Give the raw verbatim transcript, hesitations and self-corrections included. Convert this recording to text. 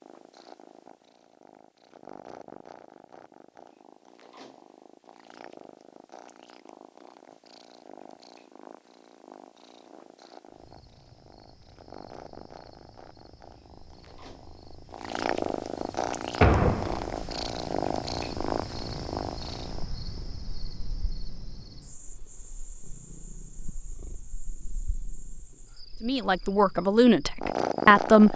To me, like the work of a lunatic. At them,